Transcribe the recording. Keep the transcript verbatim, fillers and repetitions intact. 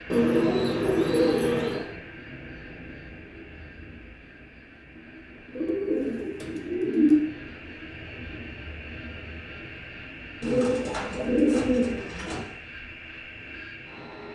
(no speech)